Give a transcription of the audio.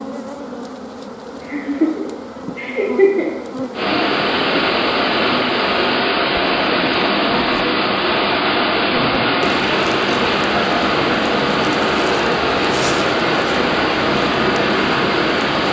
(no speech)